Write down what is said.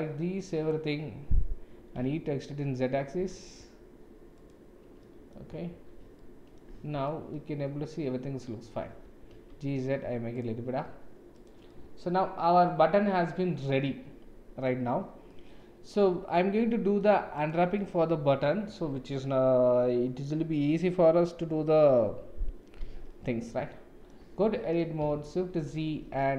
this everything and e-text it in z-axis. Okay, now we can able to see everything looks fine. GZ, I make it a little bit up. So now our button has been ready right now. So I'm going to do the unwrapping for the button, so which is it will be easy for us to do the things, right? Go to edit mode, shift Z and